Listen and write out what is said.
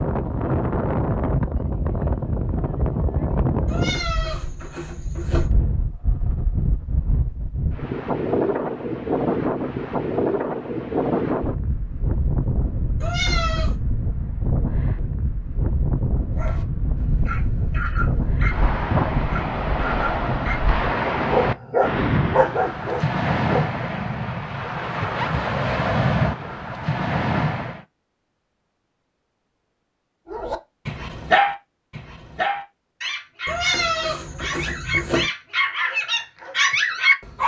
(no speech)